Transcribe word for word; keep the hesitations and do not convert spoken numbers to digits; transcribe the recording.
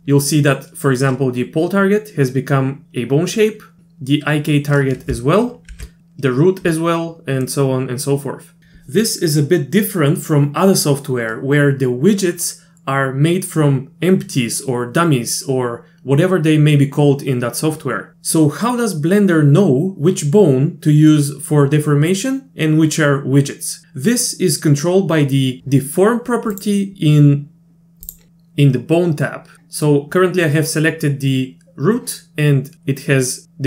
you'll see that, for example, the pole target has become a bone shape, the I K target as well, the root as well, and so on and so forth. This is a bit different from other software where the widgets are made from empties or dummies or whatever they may be called in that software. So how does Blender know which bone to use for deformation and which are widgets? This is controlled by the deform property in, in the bone tab. So currently I have selected the root and it has